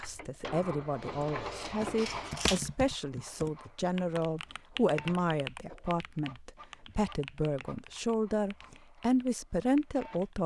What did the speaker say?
as everybody always has it, especially so the general, who admired the apartment, patted Berg on the shoulder, and with parental authority